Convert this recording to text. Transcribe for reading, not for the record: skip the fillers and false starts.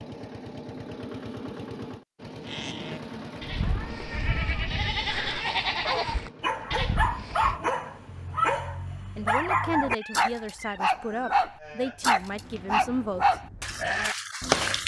And when the candidate of the other side was put up, they too might give him some votes.